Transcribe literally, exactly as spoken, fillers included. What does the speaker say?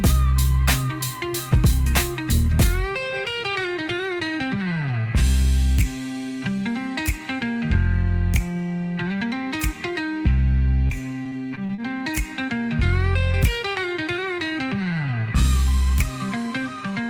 (no speech)